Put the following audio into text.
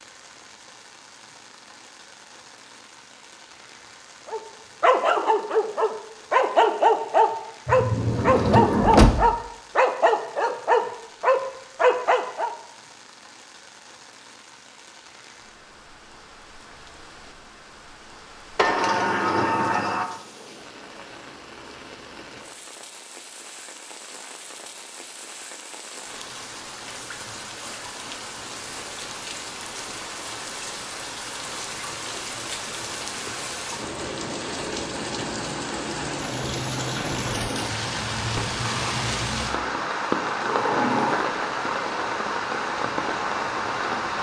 (no speech)